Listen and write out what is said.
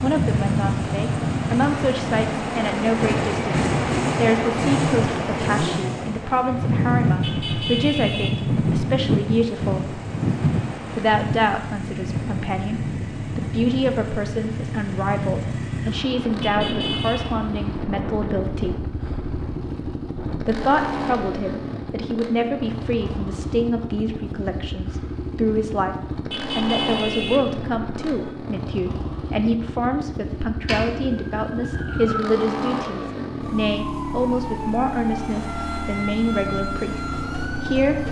One of them went on to say, among such sites, and at no great distance, there is the sea-coast of Kashu in the province of Harima, which is, I think, especially beautiful. Without doubt, answered his companion, the beauty of her person is unrivaled, and she is endowed with corresponding mental ability. The thought troubled him that he would never be free from the sting of these recollections through his life, and that there was a world to come too, Mithyu, and he performs with punctuality and devoutness his religious duties, nay, almost with more earnestness than many regular priests. Here,